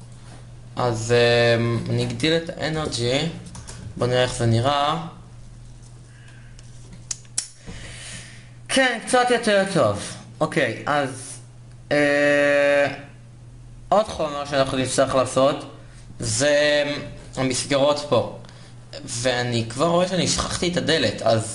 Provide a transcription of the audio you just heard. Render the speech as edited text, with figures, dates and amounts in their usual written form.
אז אני אגדיל את האנרג'י, בוא נראה איך זה נראה. כן, קצת יותר טוב. אוקיי, אז עוד חומר שאנחנו נצטרך לעשות זה המסגרות פה, ואני כבר רואה שאני שכחתי את הדלת, אז